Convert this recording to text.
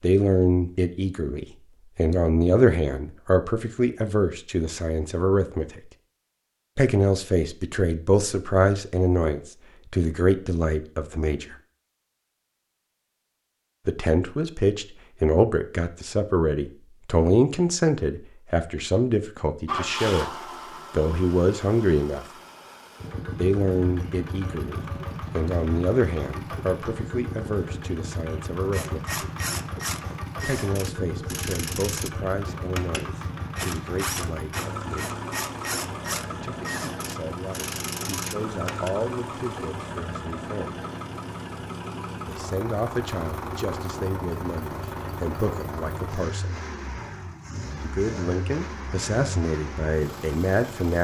They learn it eagerly, and on the other hand, are perfectly averse to the science of arithmetic. Paganel's face betrayed both surprise and annoyance, to the great delight of the Major. The tent was pitched, and Ulbrich got the supper ready. Toline consented, after some difficulty, to share it, though he was hungry enough. They learn it eagerly, and on the other hand, are perfectly averse to the science of arithmetic. Paganel's face betrayed both surprise and annoyance, to the great delight of the Major. He took his seat beside Robert. He chose out all the tidbits for his new friend. They send off a child just as they would money, and book him like a parson. The good Lincoln, assassinated by a mad fanatic,